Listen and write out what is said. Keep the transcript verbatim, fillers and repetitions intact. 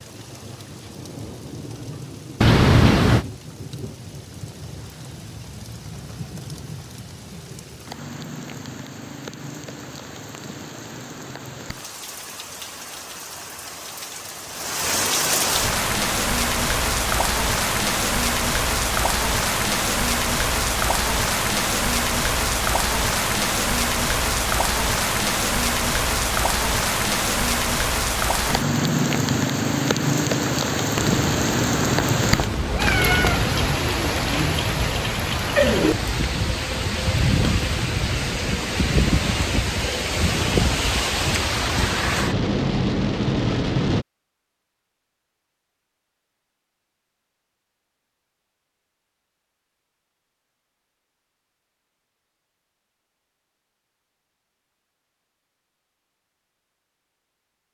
(no speech)